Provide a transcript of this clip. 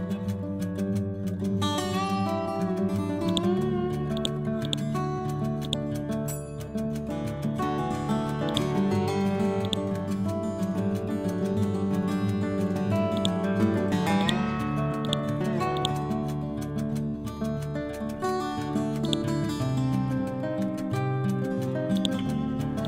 (no speech)